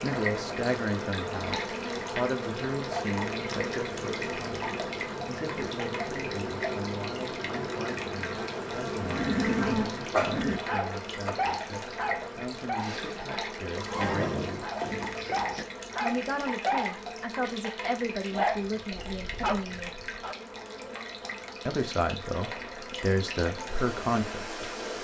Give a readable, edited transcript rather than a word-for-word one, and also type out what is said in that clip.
Maybe a staggering thing happened. Part of the thrilling scene that just wasn't funny. He simply played it coolly, and while unquiet tears started to run down his face, another crowd characteristic, bouncing on the tic-tac chair, berated him. When we got on the train, I felt as if everybody must be looking at me and pitying me. The other side, though, there's the per contract.